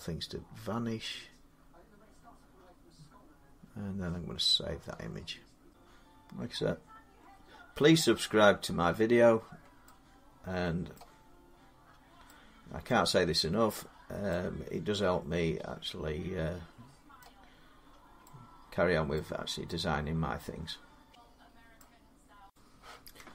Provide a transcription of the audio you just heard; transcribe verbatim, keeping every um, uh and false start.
things to vanish, and then I'm going to save that image like so. Please subscribe to my video, and I can't say this enough, um, it does help me actually uh, carry on with actually designing my things.